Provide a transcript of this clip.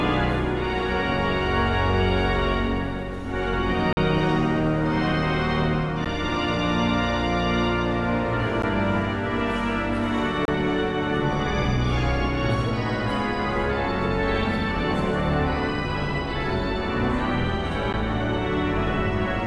(no speech)